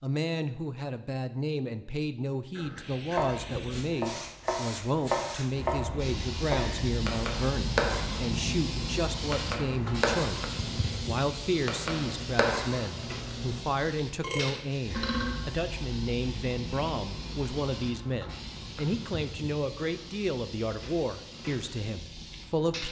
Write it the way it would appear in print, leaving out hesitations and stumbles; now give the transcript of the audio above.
A man who had a bad name and paid no heed to the laws that were made was wont to make his way to grounds near Mount Vernon and shoot just what game he chose. Wild fear seized Rabbit's men, who fired and took no aim. A Dutchman named Van Brom was one of these men, and he claimed to know a great deal of the art of war. Here's to him. Full of